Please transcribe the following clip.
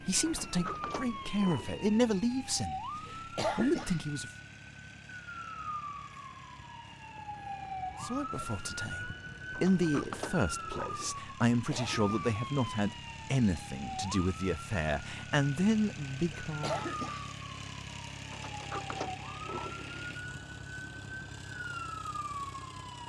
He seems to take great care of it. It never leaves him. One would think he was... Saw it before today. In the first place, I am pretty sure that they have not had anything to do with the affair. And then because...